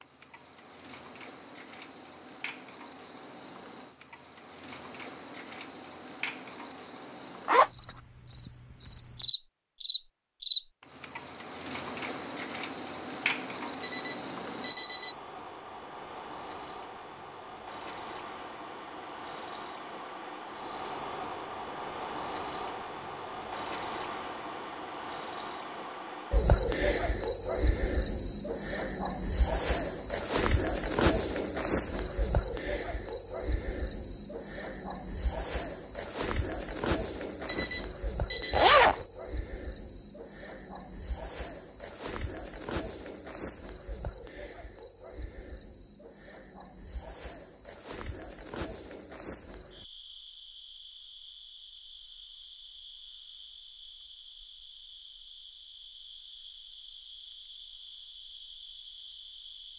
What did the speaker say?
(no speech)